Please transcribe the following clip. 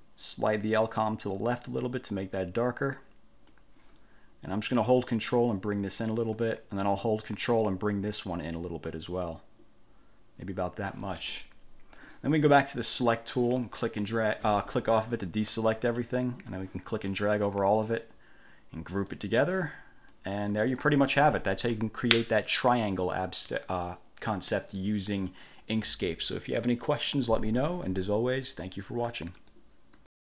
Slide the LCOM to the left a little bit to make that darker. And I'm just going to hold control and bring this in a little bit, and then I'll hold control and bring this one in a little bit as well. Maybe about that much. Then we go back to the select tool and click and drag, click off of it to deselect everything, and then we can click and drag over all of it and group it together. And there you pretty much have it. That's how you can create that triangle concept using Inkscape. So if you have any questions, let me know. And as always, thank you for watching.